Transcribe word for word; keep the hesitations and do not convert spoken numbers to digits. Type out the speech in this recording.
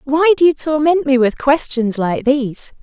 Why do you torment me with questions like these?